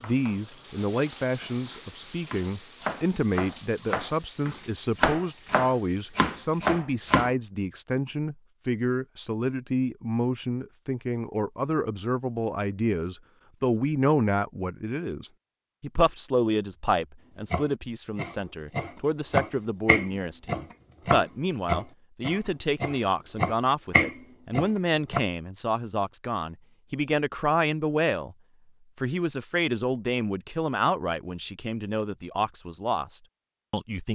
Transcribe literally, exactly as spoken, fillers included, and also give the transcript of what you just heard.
These, in the like fashions of speaking, intimate that the substance is supposed always something besides the extension, figure, solidity, motion, thinking, or other observable ideas, though we know not what it is. He puffed slowly at his pipe, and slid a piece from the center, toward the sector of the board nearest him. But, meanwhile, the youth had taken the ox and gone off with it, and when the man came and saw his ox gone, he began to cry and bewail, for he was afraid his old dame would kill him outright when she came to know that the ox was lost. "Don't you think